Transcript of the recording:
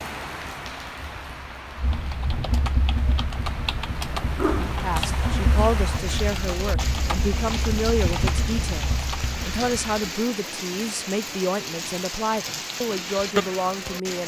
Past, she called us to share her work and become familiar with its details, and taught us how to brew the teas, make the ointments, and apply them. Like Georgia belonged to me, and